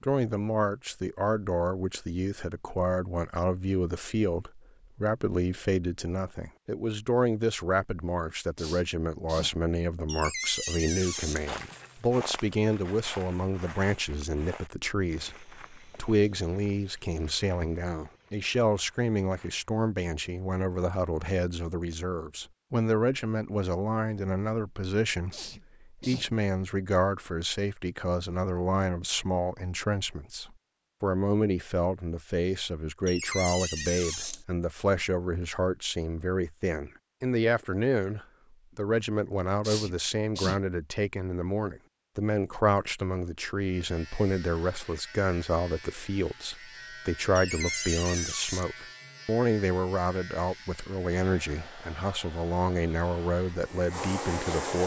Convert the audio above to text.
During the march, the ardor which the youth had acquired when out of view of the field rapidly faded to nothing. It was during this rapid march that the regiment lost many of the marks of a new command. Bullets began to whistle among the branches and nip at the trees. Twigs and leaves came sailing down. A shell screaming like a storm banshee went over the huddled heads of the reserves. When the regiment was aligned in another position, each man's regard for his safety caused another line of small entrenchments. For a moment he felt in the face of his great trial like a babe, and the flesh over his heart seemed very thin. In the afternoon, the regiment went out over the same ground it had taken in the morning. The men crouched among the trees and pointed their restless guns out at the fields. They tried to look beyond the smoke. In the morning they were routed out with early energy and hustled along a narrow road that led deep into the forest.